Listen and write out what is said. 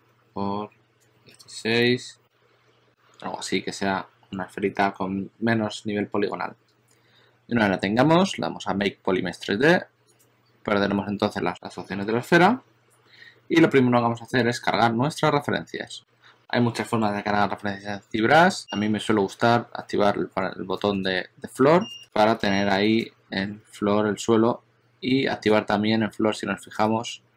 por 16, algo así, que sea una esferita con menos nivel poligonal. Y una vez la tengamos, le damos a Make Polymesh 3D, perderemos entonces las opciones de la esfera y lo primero que vamos a hacer es cargar nuestras referencias. Hay muchas formas de cargar referencias en ZBrush. A mí me suele gustar activar el botón de Floor para tener ahí en Floor el suelo y activar también en Floor, si nos fijamos,